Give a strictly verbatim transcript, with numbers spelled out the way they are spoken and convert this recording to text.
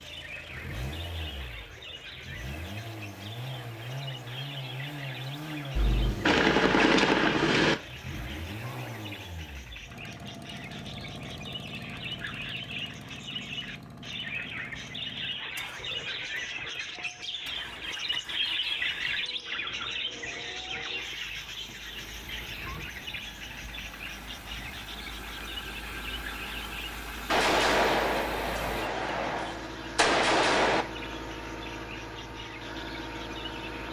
(no speech)